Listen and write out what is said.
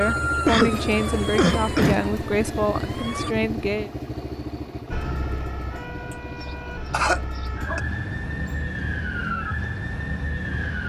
forming chains and breaking off again with graceful, unconstrained gait.